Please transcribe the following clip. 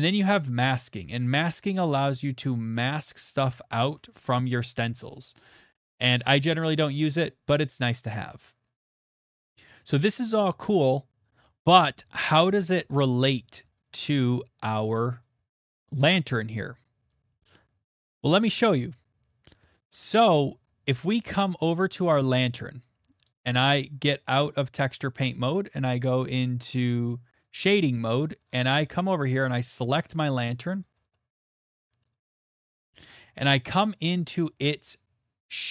And then you have masking, and masking allows you to mask stuff out from your stencils. And I generally don't use it, but it's nice to have. So this is all cool, but how does it relate to our lantern here? Well, let me show you. So if we come over to our lantern and I get out of texture paint mode and I go into shading mode and I come over here and I select my lantern and I come into its